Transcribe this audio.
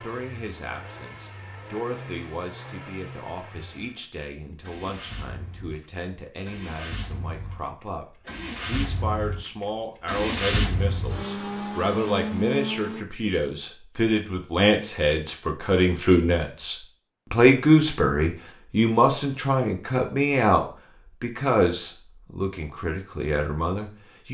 During his absence, Dorothy was to be at the office each day until lunchtime to attend to any matters that might crop up. These fired small arrow-headed missiles, rather like miniature torpedoes, fitted with lance heads for cutting through nets. "Play gooseberry, you mustn't try and cut me out, because," looking critically at her mother,